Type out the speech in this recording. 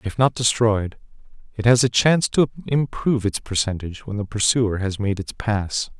If not destroyed, it has a chance to improve its percentage when the pursuer has made its pass.